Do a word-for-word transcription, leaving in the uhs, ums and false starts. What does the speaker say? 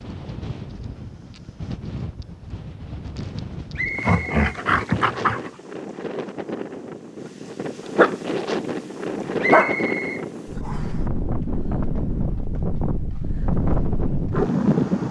(no speech)